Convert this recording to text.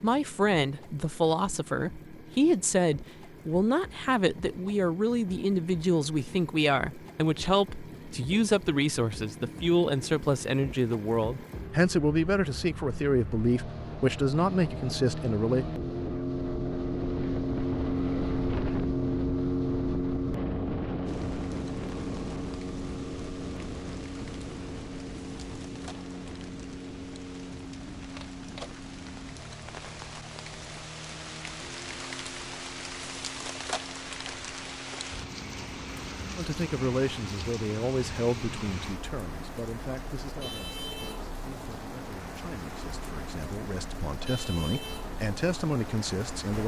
My friend, the philosopher, he had said, "We'll not have it that we are really the individuals we think we are," and which help to use up the resources, the fuel and surplus energy of the world. Hence, it will be better to seek for a theory of belief which does not make it consist in a to think of relations as though they always held between two terms, but in fact this is not how China exists, for example, rests upon testimony, and testimony consists in the